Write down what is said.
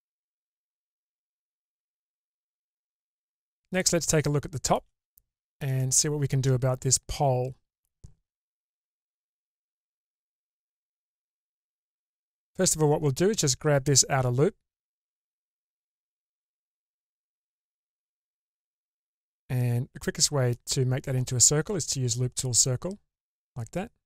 Next, let's take a look at the top and see what we can do about this pole. First of all, what we'll do is just grab this outer loop and the quickest way to make that into a circle is to use Loop Tool Circle like that.